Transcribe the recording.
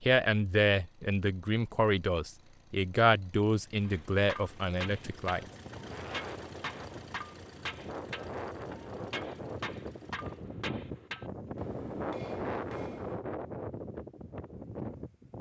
Here and there in the grim corridors, a guard dozed in the glare of an electric light.